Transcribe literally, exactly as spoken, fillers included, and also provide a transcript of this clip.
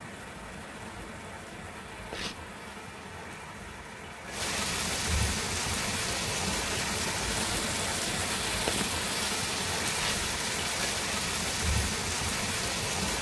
(no speech)